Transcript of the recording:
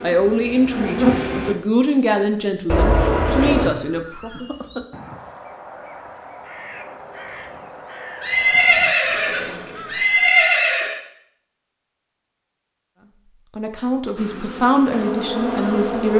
I only entreat of a good and gallant gentleman to meet us in a proper... On account of his profound erudition and his